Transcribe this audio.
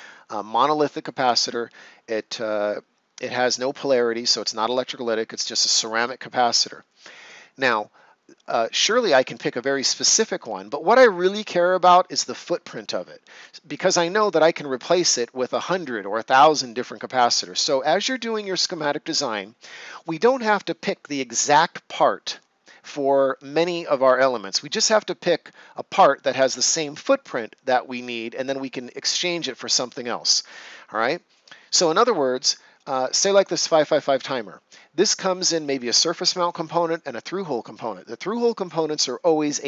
Monolithic capacitor. It has no polarity, so it's not electrolytic. It's just a ceramic capacitor. Now, surely I can pick a very specific one, but what I really care about is the footprint of it, because I know that I can replace it with 100 or 1,000 different capacitors. So as you're doing your schematic design, we don't have to pick the exact part for many of our elements. We just have to pick a part that has the same footprint that we need, and then we can exchange it for something else. All right? So in other words, say like this 555 timer. This comes in maybe a surface mount component and a through-hole component. The through-hole components are always